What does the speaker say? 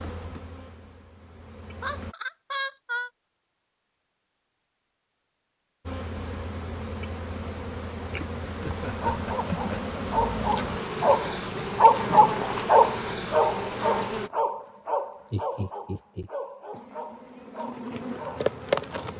(no speech)